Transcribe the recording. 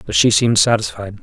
but she seemed satisfied.